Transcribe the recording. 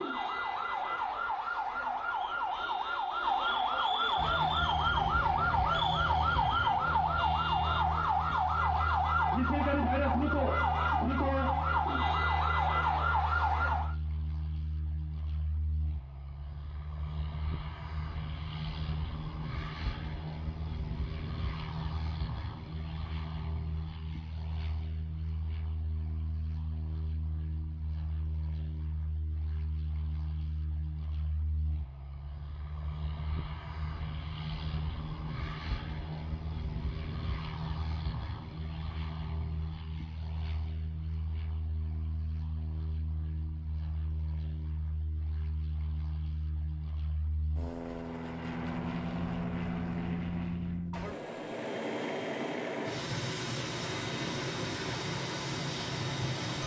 (no speech)